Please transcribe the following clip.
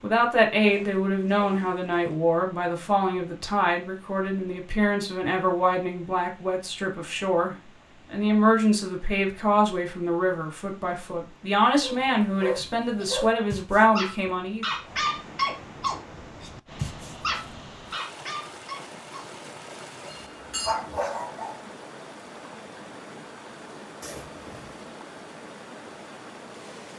Without that aid, they would have known how the night wore by the falling of the tide, recorded in the appearance of an ever-widening black, wet strip of shore, and the emergence of the paved causeway from the river, foot by foot. The honest man who had expended the sweat of his brow became uneasy.